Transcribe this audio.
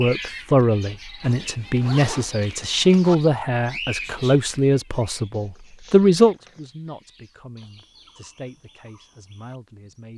work thoroughly, and it had been necessary to shingle the hair as closely as possible. The result was not becoming, to state the case as mildly as may